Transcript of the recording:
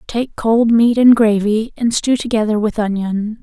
Take cold meat and gravy and stew together with onion.